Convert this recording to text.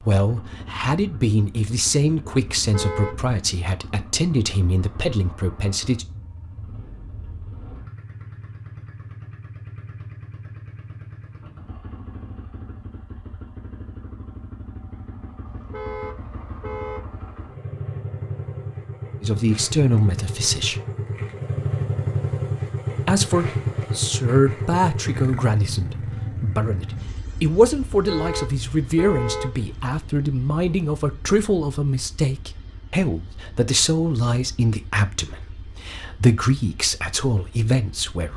Well, had it been if the same quick sense of propriety had attended him in the peddling propensity of the external metaphysician. As for Sir Patrick O'Grandison, Baronet, it wasn't for the likes of his reverence to be after the minding of a trifle of a mistake. Held that the soul lies in the abdomen. The Greeks, at all events, were